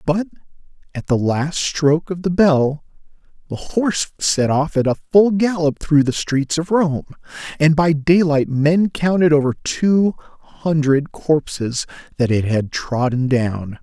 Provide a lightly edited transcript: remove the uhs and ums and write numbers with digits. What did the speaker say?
But at the last stroke of the bell, the horse set off at a full gallop through the streets of Rome, and by daylight men counted over 200 corpses that it had trodden down.